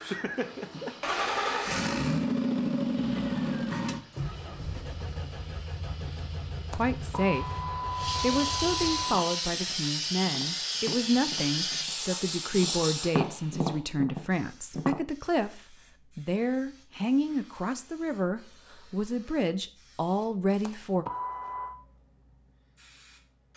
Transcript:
Quite safe. They were still being followed by the king's men. It was nothing that the decree bore date since his return to France. Back at the cliff, there, hanging across the river, was a bridge all ready for...